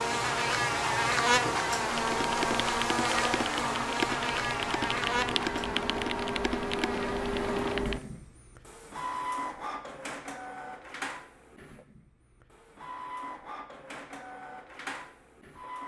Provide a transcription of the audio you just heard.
(no speech)